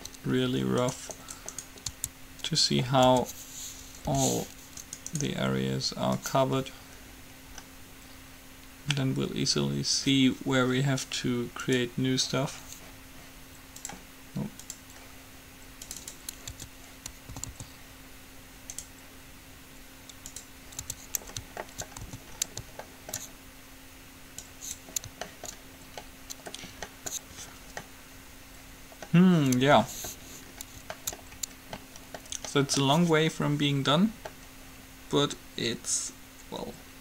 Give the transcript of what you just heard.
really rough to see how all the areas are covered. Then we'll easily see where we have to create new stuff. Oh. Yeah. So it's a long way from being done, but it's, well,